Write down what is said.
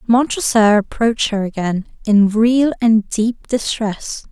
Montresor approached her again, in real and deep distress.